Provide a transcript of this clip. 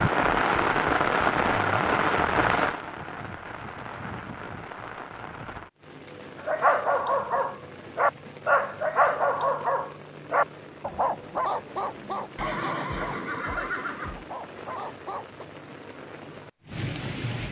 (no speech)